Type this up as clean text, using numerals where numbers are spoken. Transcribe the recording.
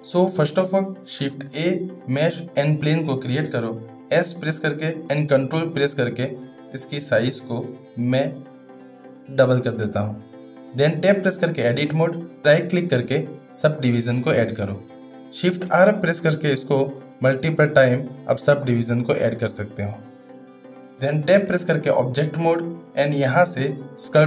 So first of all shift A mash and plane को create करो। S press करके and control press करके इसकी साइज को मैं डबल कर देता हूँ। देन टैब प्रेस करके एडिट मोड, राइट क्लिक करके सब डिवीज़न को ऐड करो। शिफ्ट R प्रेस करके इसको मल्टीपल टाइम अब सब डिवीज़न को ऐड कर सकते हो। देन टैब प्रेस करके ऑब्जेक्ट मोड एंड यहाँ से स्कल्प्ट